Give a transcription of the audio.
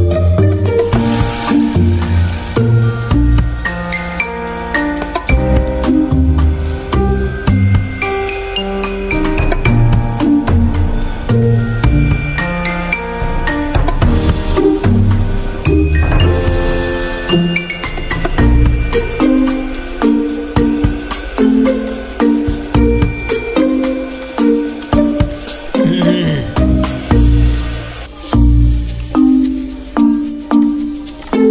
(no speech)